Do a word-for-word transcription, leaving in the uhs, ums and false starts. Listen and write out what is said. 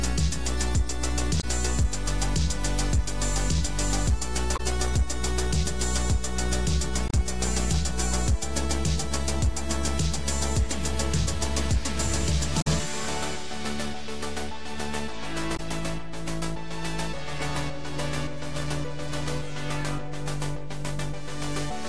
(no speech)